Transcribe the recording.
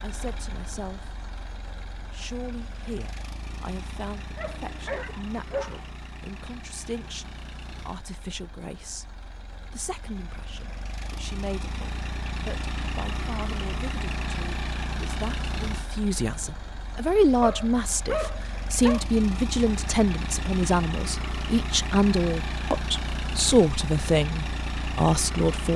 I said to myself, surely here I have found the perfection of natural, in contradistinction, artificial grace. The second impression which she made of me, but by far the more vivid of the two, was that of enthusiasm. A very large mastiff seemed to be in vigilant attendance upon these animals, each and all. What sort of a thing? Asked Lord